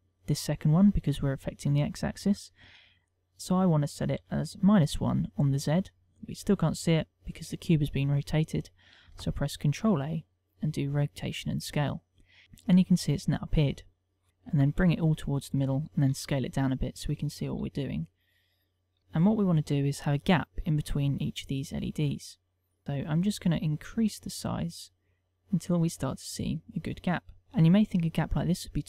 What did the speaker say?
this second one because we're affecting the x-axis. So I want to set it as -1 on the z. We still can't see it because the cube has been rotated. So press Ctrl A and do rotation and scale. And you can see it's now appeared. And then bring it all towards the middle and then scale it down a bit so we can see what we're doing. And what we want to do is have a gap in between each of these LEDs. So I'm just going to increase the size until we start to see a good gap. And you may think a gap like this would be